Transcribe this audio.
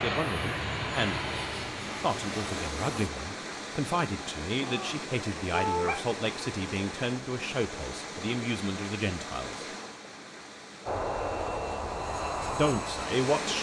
get vulnerable, and, not an altogether ugly one, confided to me that she hated the idea of Salt Lake City being turned into a showplace for the amusement of the Gentiles. Don't say, what's